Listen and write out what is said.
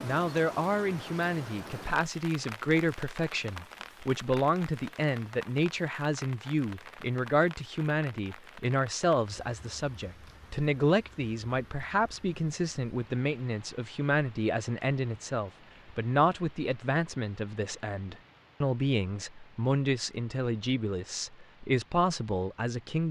Now there are in humanity capacities of greater perfection, which belong to the end that nature has in view in regard to humanity in ourselves as the subject. To neglect these might perhaps be consistent with the maintenance of humanity as an end in itself, but not with the advancement of this end. Beings, mundus intelligibilis, is possible as a kingdom